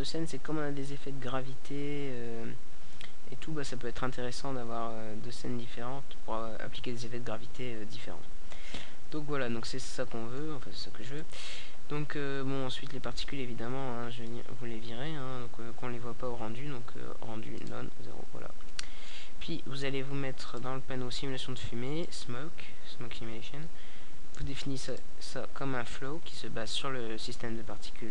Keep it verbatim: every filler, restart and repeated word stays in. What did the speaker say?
scène, c'est comme on a des effets de gravité euh, et tout, bah, ça peut être intéressant d'avoir euh, deux scènes différentes pour euh, appliquer des effets de gravité euh, différents. Donc voilà, donc c'est ça qu'on veut, enfin c'est ça que je veux. Donc euh, bon, ensuite les particules évidemment, hein, je, vous les virez, hein, donc euh, qu'on les voit pas au rendu, donc euh, rendu non zéro, voilà. Puis vous allez vous mettre dans le panneau simulation de fumée, smoke, smoke simulation. Vous définissez ça, ça comme un flow qui se base sur le système de particules